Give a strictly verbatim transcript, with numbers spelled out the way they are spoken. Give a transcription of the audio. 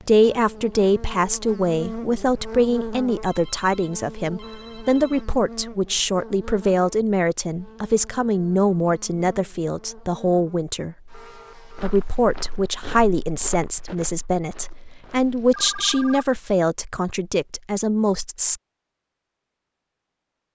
Day after day passed away without bringing any other tidings of him than the report which shortly prevailed in Meryton of his coming no more to Netherfield the whole winter; a report which highly incensed Missus Bennet, and which she never failed to contradict as a most